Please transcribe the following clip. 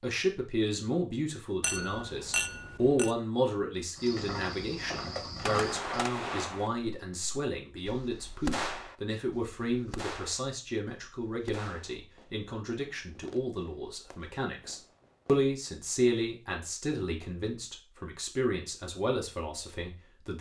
A ship appears more beautiful to an artist, or one moderately skilled in navigation, where its prow is wide and swelling beyond its poop, than if it were framed with a precise geometrical regularity in contradiction to all the laws of mechanics. Fully, sincerely, and steadily convinced, from experience as well as philosophy, that